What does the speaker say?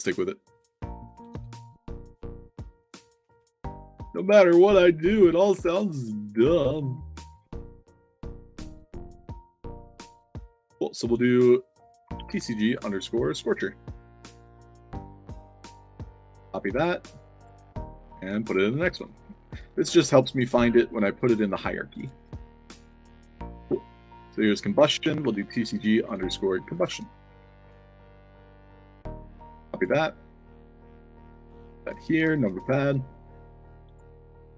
stick with it. No matter what I do, it all sounds dumb. Cool, so we'll do TCG_Scorcher. Copy that and put it in the next one. This just helps me find it when I put it in the hierarchy. Cool. So here's combustion. We'll do TCG_combustion. Copy that. That here, notepad.